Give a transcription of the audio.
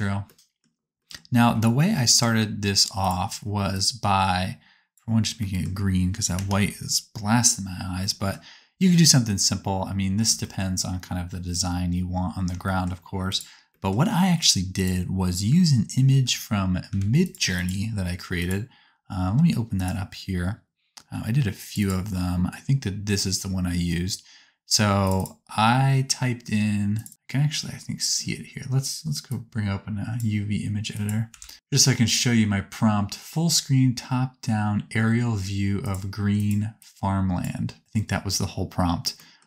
True. Now, the way I started this off was by, for one, just making it green because that white is blasting my eyes, but you could do something simple. I mean, this depends on kind of the design you want on the ground, of course. But what I actually did was use an image from Midjourney that I created. Let me open that up here. I did a few of them. I think that this is the one I used. So I typed in, I can actually, I think, see it here. Let's go bring open a UV image editor. Just so I can show you my prompt, full screen top down aerial view of green farmland. I think that was the whole prompt.